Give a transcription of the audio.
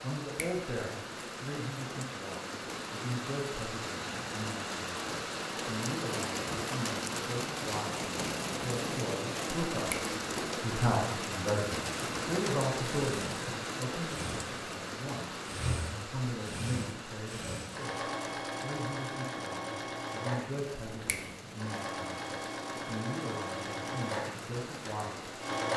On the altar, very difficult to walk. In third position, in the middle of the first one, two colors. To count, very good. What about the children? Open the door. One. On the middle, very good. Very difficult to walk. In third position, in the middle of the first one.